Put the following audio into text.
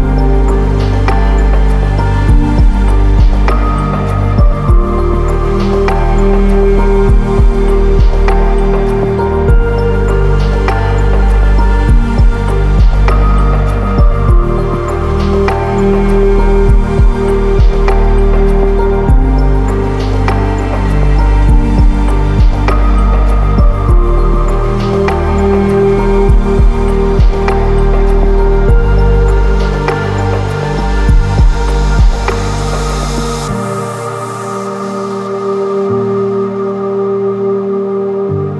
(no speech)